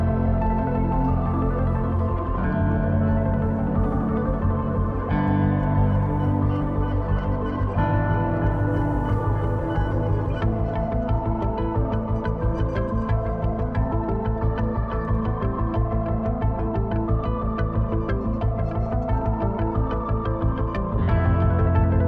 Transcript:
(no speech)